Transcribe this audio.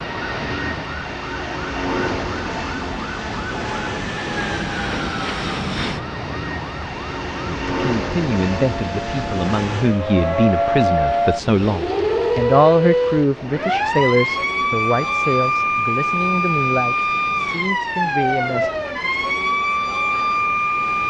Continue in debt of the people among whom he had been a prisoner for so long. And all her crew of British sailors, her white sails glistening in the moonlight, seemed to convey a message.